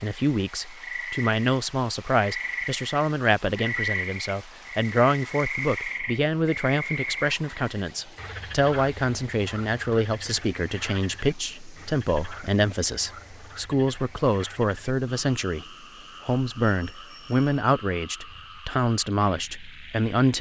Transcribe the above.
In a few weeks, to my no small surprise, Mr. Solomon Rapid again presented himself, and drawing forth the book, began with a triumphant expression of countenance to tell why concentration naturally helps the speaker to change pitch, tempo, and emphasis. Schools were closed for a third of a century, homes burned, women outraged, towns demolished, and the untimely